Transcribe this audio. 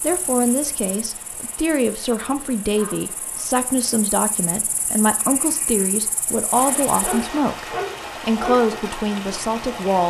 Therefore, in this case, the theory of Sir Humphrey Davy, Saknussemm's document, and my uncle's theories would all go off in smoke, enclosed between basaltic walls